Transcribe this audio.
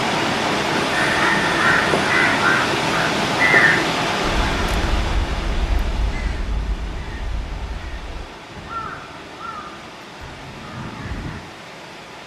(no speech)